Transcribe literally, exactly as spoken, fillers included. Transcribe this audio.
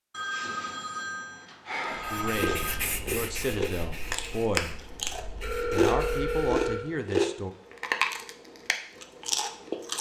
Raid, New York Citadel. Boy, and our people ought to hear this story.